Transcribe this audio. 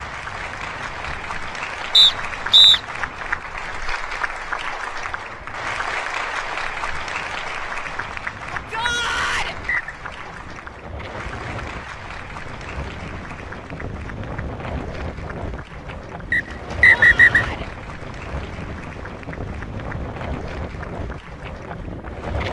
(no speech)